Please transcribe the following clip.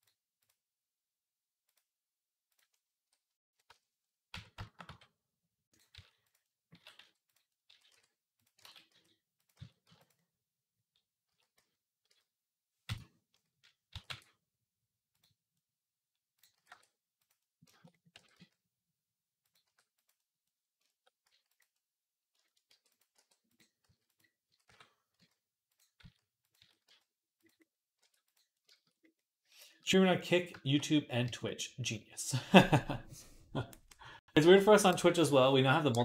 Streaming on Kick, YouTube, and Twitch. Genius. It's weird for us on Twitch as well. We now have the